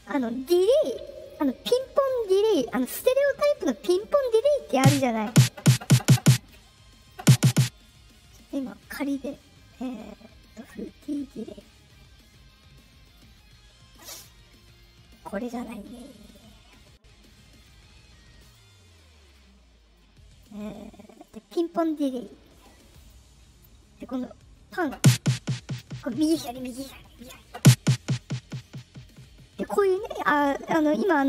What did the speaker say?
ディレイ、ピンポンディレイ、ステレオタイプのピンポンディレイってあるじゃない。今、仮で、フルティディレイ。これじゃないね。で、ピンポンディレイ。で、この、パン。これ右左。で、こういうね、今